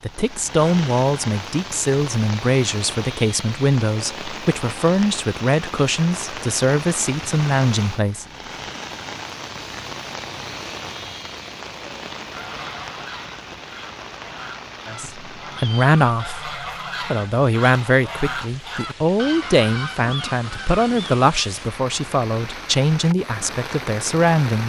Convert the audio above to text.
The thick stone walls made deep sills and embrasures for the casement windows, which were furnished with red cushions to serve as seats and lounging place. And ran off. But although he ran very quickly, the old dame found time to put on her galoshes before she followed, changing the aspect of their surroundings.